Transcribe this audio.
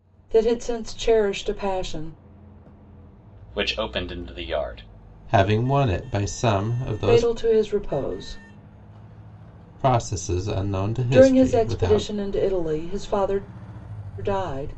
that had since cherished a passion, which opened into the yard, having won it by some of those fatal to his repose processes unknown to history. During his expedition into Italy, his father died.